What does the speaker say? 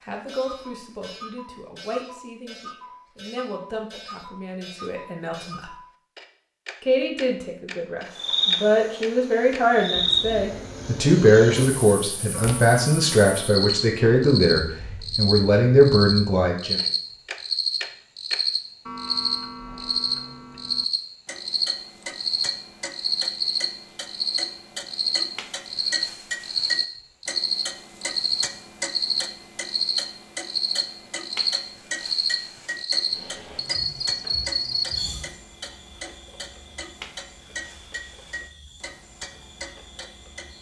Have the gold crucible heated to a white seething heat, and then we'll dump the copper man into it and melt him up. Katie did take a good rest, but she was very tired next day. The two bearers of the corpse had unfastened the straps by which they carried the litter and were letting their burden glide gently.